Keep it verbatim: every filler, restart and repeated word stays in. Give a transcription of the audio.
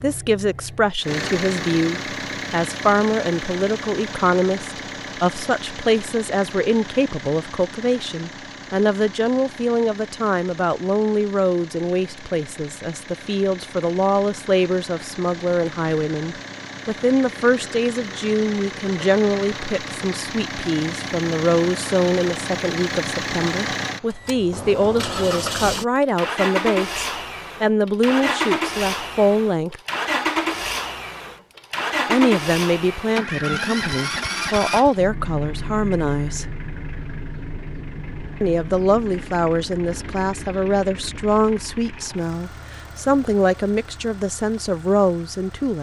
This gives expression to his view, as farmer and political economist, of such places as were incapable of cultivation, and of the general feeling of the time about lonely roads and waste places as the fields for the lawless labors of smuggler and highwayman. Within the first days of June we can generally pick some sweet peas from the rows sown in the second week of September. With these the oldest wood is cut right out from the base, and the blooming shoots left full length. Any of them may be planted in company, for all their colors harmonize. Many of the lovely flowers in this class have a rather strong, sweet smell, something like a mixture of the scents of rose and tulip.